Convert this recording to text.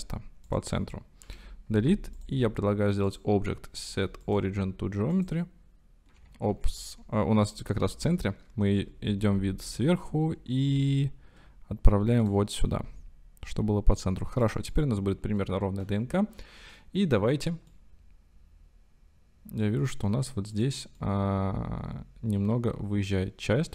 по центру. Delete. И я предлагаю сделать Object Set Origin to Geometry. Ops. У нас как раз в центре. Мы идем вид сверху и отправляем вот сюда, что было по центру. Хорошо, теперь у нас будет примерно ровная ДНК. И давайте. Я вижу, что у нас вот здесь немного выезжает часть.